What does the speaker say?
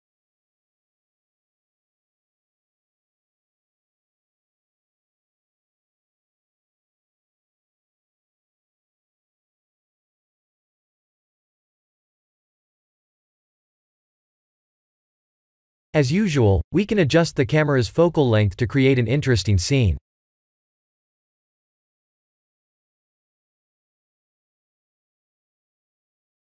As usual, we can adjust the camera's focal length to create an interesting scene.